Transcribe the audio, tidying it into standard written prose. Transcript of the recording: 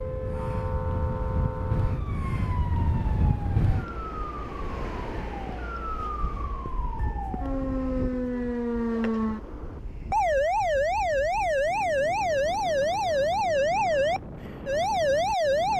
(no speech)